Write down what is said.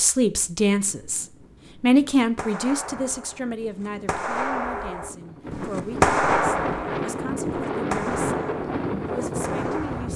sleeps, dances. Many camp reduced to this extremity of neither playing nor dancing for a week was consequently very sad. He was expecting a